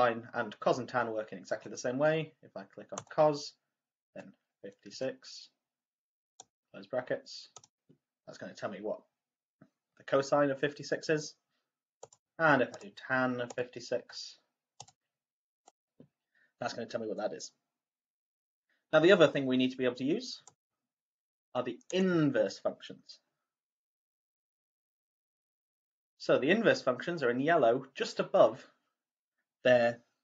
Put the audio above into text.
Sine and cos and tan work in exactly the same way. If I click on cos, then 56, close brackets. That's going to tell me what the cosine of 56 is. And if I do tan of 56, that's going to tell me what that is. Now the other thing we need to be able to use are the inverse functions. So the inverse functions are in yellow just above their